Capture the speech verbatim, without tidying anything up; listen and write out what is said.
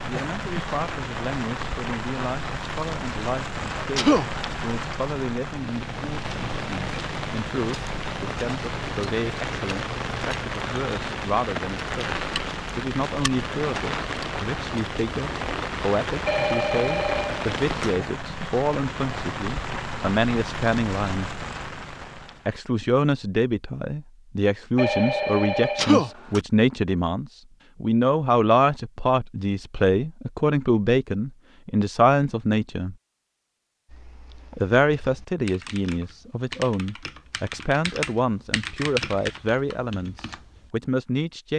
The elementary part of the language so they realize that color and light and scale, with color living in schools improve the sense of prosaic excellence, practice of verse rather than its purpose. It is not only purple, richly figured, poetic, as we say, but vitiated, all intrinsically, by many a spanning line. Exclusiones debitae, the exclusions or rejections which nature demands. We know how large a part these play, according to Bacon, in the science of nature. A very fastidious genius of its own expands at once and purify its very elements, which must needs change